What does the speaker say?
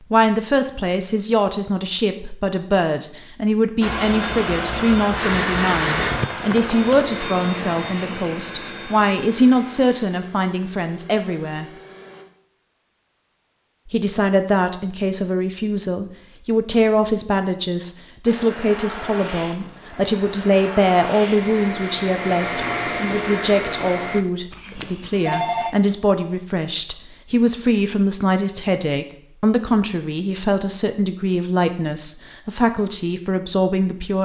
Why, in the first place, his yacht is not a ship, but a bird, and he would beat any frigate 3 knots in every 9. And if he were to throw himself on the coast, why, is he not certain of finding friends everywhere? He decided that, in case of a refusal, he would tear off his bandages, dislocate his collarbone, that he would lay bare all the wounds which he had left, and would reject all food, be clear, and his body refreshed. He was free from the slightest headache. On the contrary, he felt a certain degree of lightness, a faculty for absorbing the pure